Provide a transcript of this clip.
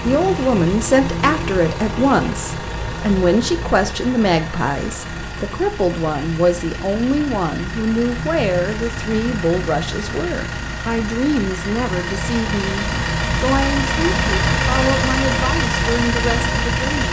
The old woman sent after it at once, and when she questioned the magpies, the crippled one was the only one who knew where the 3 bulrushes were. "My dreams never deceive me, so I entreat you to follow my advice during the rest of the journey,"